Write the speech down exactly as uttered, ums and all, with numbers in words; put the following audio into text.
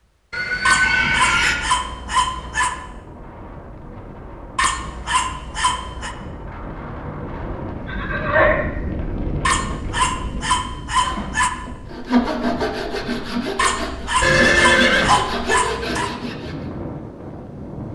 (no speech)